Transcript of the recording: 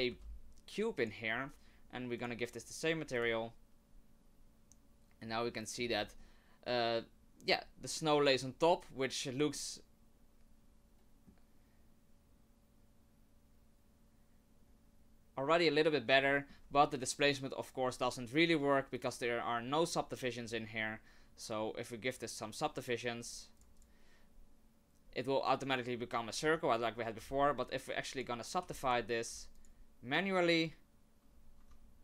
a cube in here, and we're gonna give this the same material, and now we can see that yeah, the snow lays on top, which looks already a little bit better, but the displacement of course doesn't really work because there are no subdivisions in here. So if we give this some subdivisions, it will automatically become a circle like we had before. But if we're actually gonna subdivide this manually,